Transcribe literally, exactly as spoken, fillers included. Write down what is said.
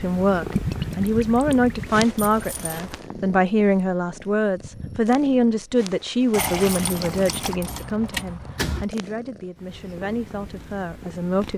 him work, and he was more annoyed to find Margaret there than by hearing her last words, for then he understood that she was the woman who had urged Higgins to come to him, and he dreaded the admission of any thought of her as a motive